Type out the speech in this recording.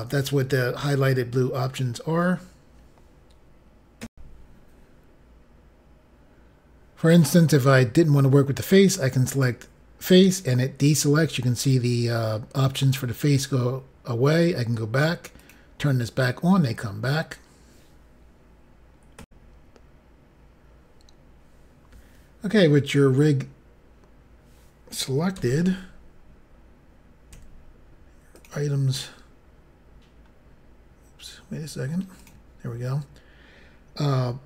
That's what the highlighted blue options are. For instance, if I didn't want to work with the face, I can select face and it deselects. You can see the options for the face go away. I can go back, turn this back on, they come back. Okay, with your rig selected, items, oops, wait a second, there we go.